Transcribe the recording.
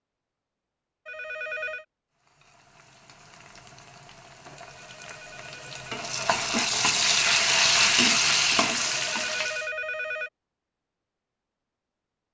(no speech)